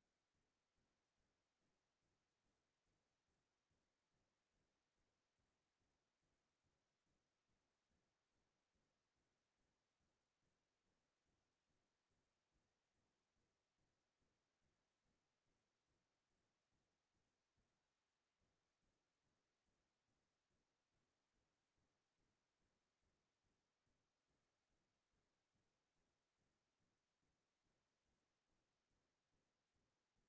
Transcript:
(no speech)